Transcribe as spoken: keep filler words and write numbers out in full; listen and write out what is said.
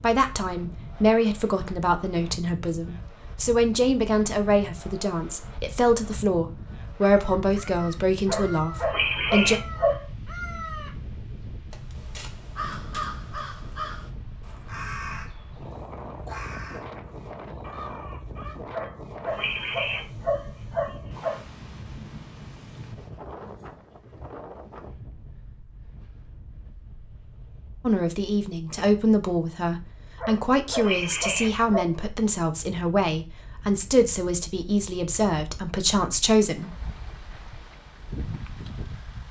By that time Mary had forgotten about the note in her bosom, so when Jane began to array her for the dance it fell to the floor, whereupon both girls broke into a laugh, and Jane honor of the evening to open the ball with her, and quite curious to see how men put themselves in her way, and stood so as to be easily observed and perchance chosen.